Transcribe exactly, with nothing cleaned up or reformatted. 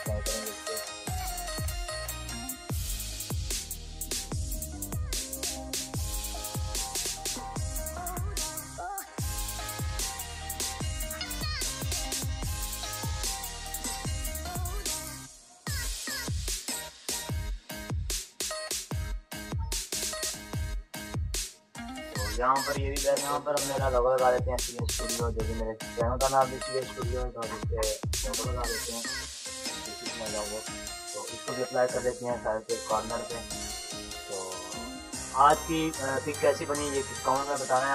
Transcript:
यहाँ पर ये भी यहाँ पर हम मेरा लोगो लगा देते हैं सी एस स्टूडियो, जो कि मेरे चैनल का नाम भी सी एस स्टूडियो है, तो इसे लोगो लगा देते हैं लोगो, तो इसको भी अप्लाई कर देते हैं साइड पे कॉर्नर पे। तो आज की पिक कैसी बनी ये कमेंट में बताना है।